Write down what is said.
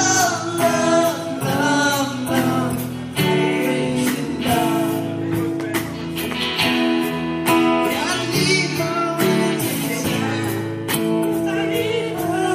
(no speech)